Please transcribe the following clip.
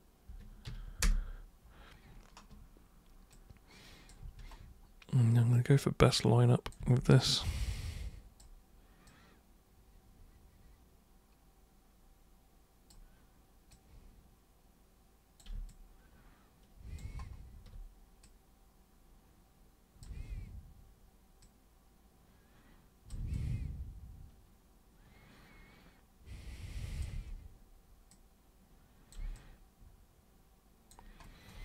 And I'm going to go for best lineup with this.